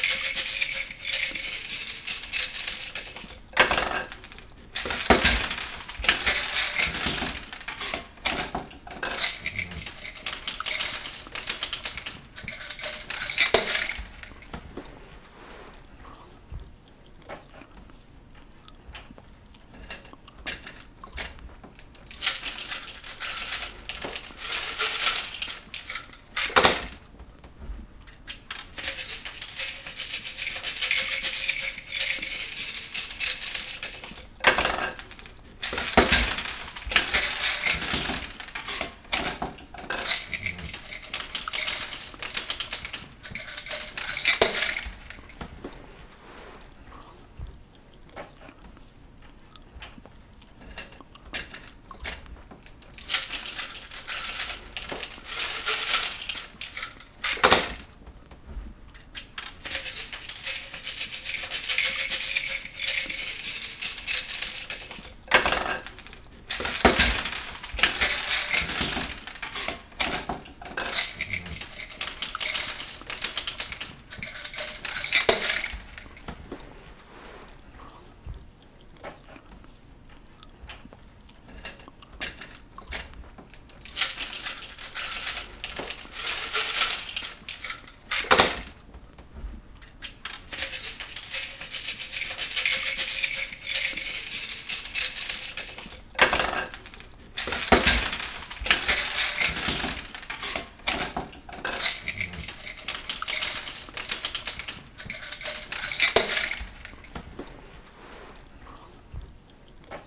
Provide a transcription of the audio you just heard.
(no speech)